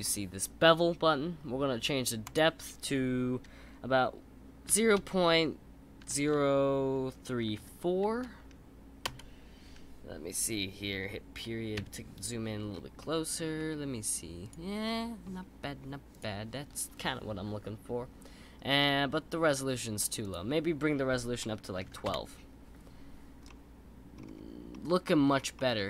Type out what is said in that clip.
You see this bevel button. We're going to change the depth to about 0.034. Let me see here. Hit period to zoom in a little bit closer. Let me see. Yeah, not bad, not bad. That's kind of what I'm looking for. But the resolution's too low. Maybe bring the resolution up to like 12. Looking much better.